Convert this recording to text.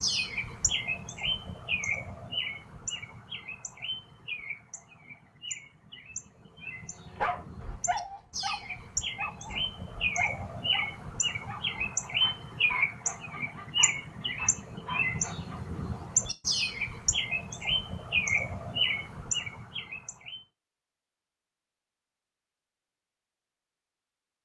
(no speech)